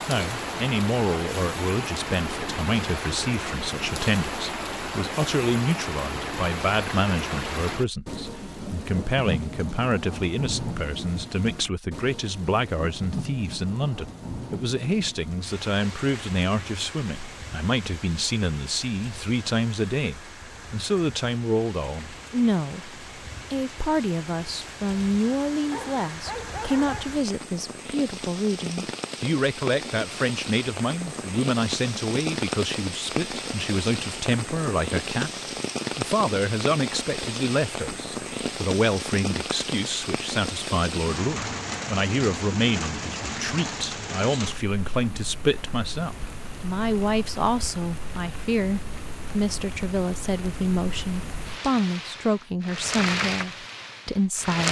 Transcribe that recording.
No, any moral or religious benefit I might have received from such attendance was utterly neutralized by bad management of our prisons, and compelling comparatively innocent persons to mix with the greatest blackguards and thieves in London. It was at Hastings that I improved in the art of swimming. I might have been seen in the sea 3 times a day, and so the time rolled on. No. A party of us from New Orleans West came out to visit this beautiful region. Do you recollect that French maid of mine, the woman I sent away because she would split and she was out of temper like a cat? The father has unexpectedly left us, with a well-framed excuse which satisfied Lord Loam. When I hear of Romain and his retreat, I almost feel inclined to split myself. My wife's also, I fear, Mr. Travilla said with emotion, fondly stroking her sunny hair in silence.